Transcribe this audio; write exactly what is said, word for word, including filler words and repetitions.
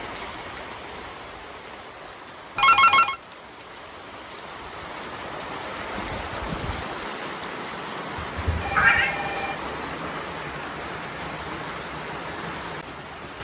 (no speech)